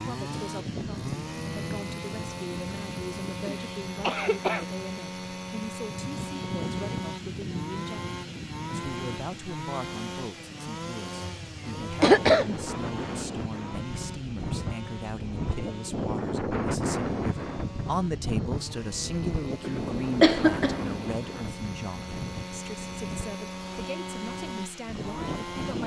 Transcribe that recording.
Roberts was of the party, had gone to the rescue when Maggie was on the verge of being run over by the bayonet, when he saw 2 sepoys running off with the Union Jack. As we were about to embark on boats at St. Louis, we beheld in the snow and storm many steamers anchored out in the pitiless waters of the Mississippi River. On the table stood a singular-looking green plant in a red earthen jar. Mistress, said the servant, the gates of Nottingham stand wide, and not